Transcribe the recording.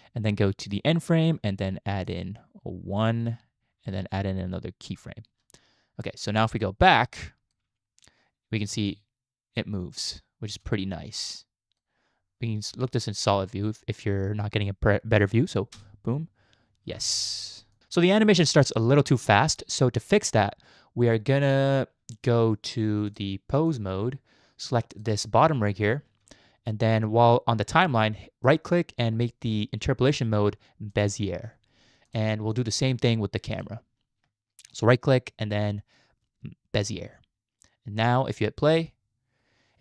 and then go to the end frame and then add in a 1 and then add in another keyframe. Okay, so now if we go back, we can see it moves, which is pretty nice. We can look this in solid view if you're not getting a better view. So boom, yes. So the animation starts a little too fast. So to fix that, we are gonna go to the pose mode, select this bottom rig here, and then while on the timeline, right click and make the interpolation mode Bezier. And we'll do the same thing with the camera. So right click and then Bezier. And now if you hit play,